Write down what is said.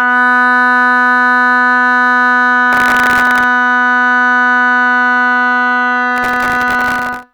(no speech)